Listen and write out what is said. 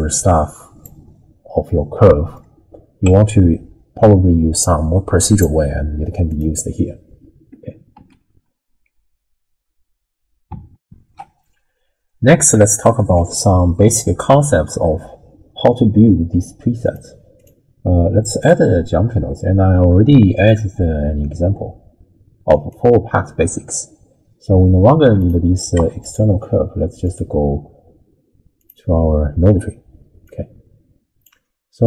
stuff of your curve, you want to probably use some more procedural way, and it can be used here. Okay. Next, let's talk about some basic concepts of how to build these presets. Let's add the geometry nodes, and I already added an example of 4 path basics. So we no longer need this external curve. Let's just go to our node tree. Okay. So